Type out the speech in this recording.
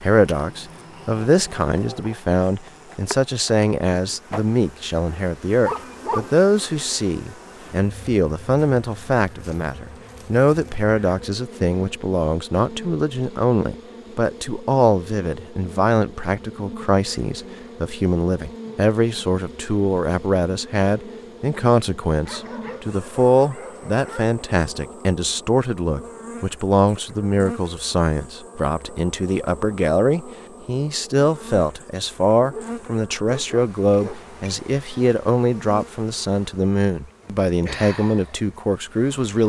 paradox of this kind is to be found in such a saying as, "The meek shall inherit the earth." But those who see and feel the fundamental fact of the matter know that paradox is a thing which belongs not to religion only, but to all vivid and violent practical crises of human living. Every sort of tool or apparatus had, in consequence, to the full that fantastic and distorted look which belongs to the miracles of science. Dropped into the upper gallery, he still felt as far from the terrestrial globe as if he had only dropped from the sun to the moon. By the entanglement of two corkscrews was really